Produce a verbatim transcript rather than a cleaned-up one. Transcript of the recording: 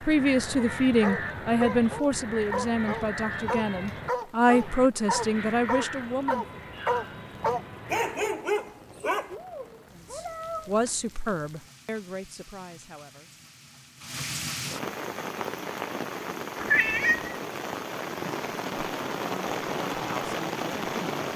Previous to the feeding, I had been forcibly examined by Doctor Gannon, I protesting that I wished a woman was superb. Their great surprise, however.